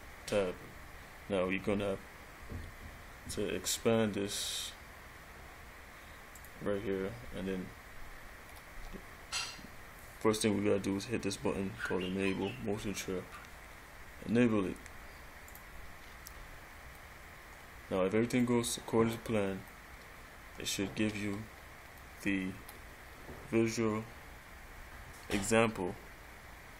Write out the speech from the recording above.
tab. Now we're gonna to expand this right here, and then first thing we gotta do is hit this button called enable motion trail. Enable it. Now if everything goes according to plan, it should give you the visual example